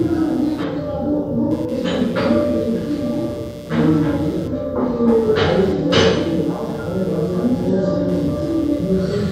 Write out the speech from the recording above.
(no speech)